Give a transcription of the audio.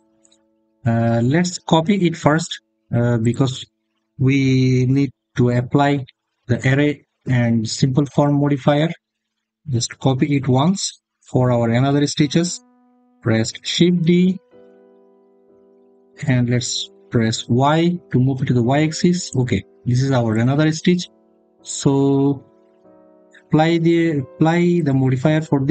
Let's copy it first because we need to apply the array and simple form modifier. Just copy it once for our another stitches. Press Shift D and let's press Y to move it to the Y axis. Okay, this is our another stitch. So apply the modifier for this.